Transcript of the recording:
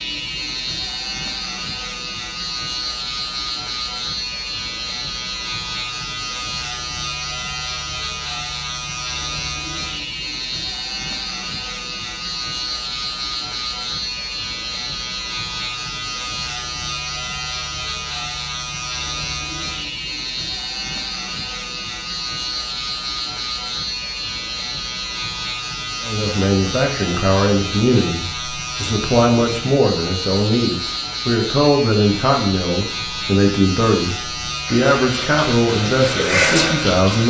Enough manufacturing power in the community to supply much more than its own needs. We are told that in cotton mills in 1830, the average capital invested was $50,000.